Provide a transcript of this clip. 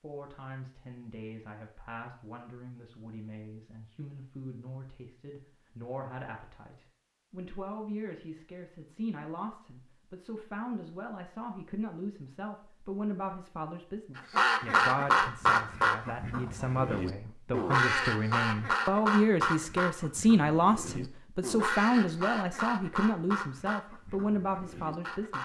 4 times 10 days I have passed wandering this woody maze, and human food nor tasted, nor had appetite. When 12 years he scarce had seen, I lost him, but so found as well I saw he could not lose himself, but went about his father's business. Yet God can satisfy that need some other way, though hunger still remain. 12 years he scarce had seen, I lost him, but so found as well I saw he could not lose himself, but went about his father's business.